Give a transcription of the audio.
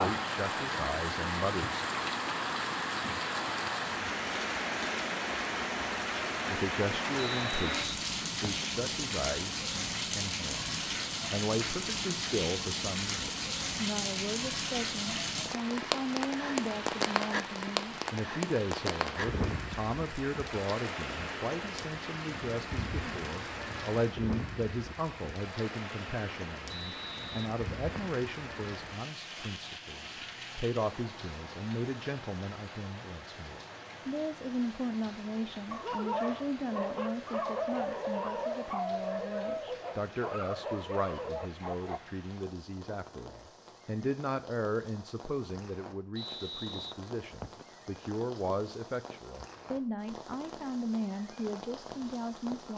shut his eyes and muttered something. With a gesture of impatience, H shut his eyes and hands, and lay perfectly still for some minutes. Not a word was spoken, only some men on deck began to move. In a few days, however, Tom appeared abroad again, quite as handsomely dressed as before, alleging that his uncle had taken compassion on him, and out of admiration for his honest principles, paid off his bills and made a gentleman of him once more. This is an important operation, and is usually done about once in 6 months when vessels upon a long voyage. Dr. S. was right in his mode of treating the disease after all, and did not err in supposing that it would reach the predisposition. The cure was effectual. Midnight I found a man who had just come down from his